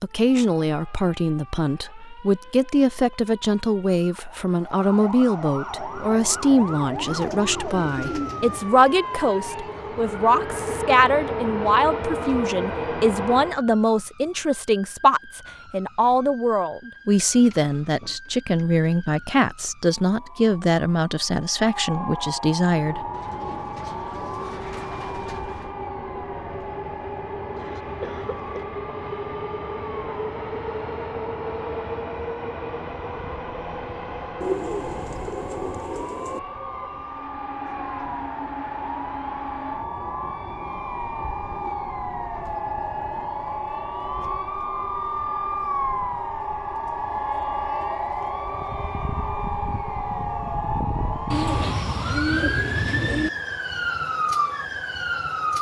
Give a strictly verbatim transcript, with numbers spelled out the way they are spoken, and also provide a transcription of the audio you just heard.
Occasionally our party in the punt would get the effect of a gentle wave from an automobile boat or a steam launch as it rushed by. Its rugged coast, with rocks scattered in wild profusion, is one of the most interesting spots in all the world. We see then that chicken rearing by cats does not give that amount of satisfaction which is desired.